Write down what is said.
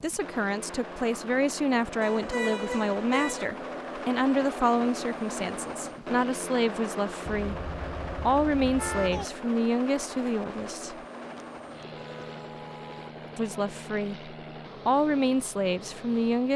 This occurrence took place very soon after I went to live with my old master, and under the following circumstances. Not a slave was left free. All remained slaves, from the youngest to the oldest. Was left free. All remained slaves, from the youngest